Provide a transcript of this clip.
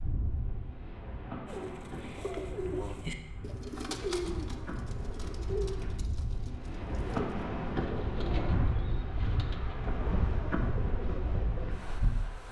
(no speech)